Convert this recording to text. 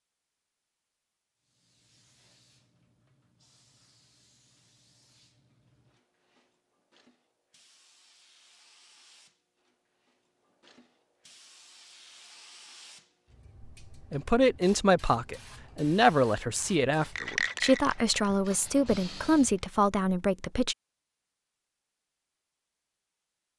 and put it into my pocket, and never let her see it afterward. She thought Estrella was stupid and clumsy to fall down and break the pitcher.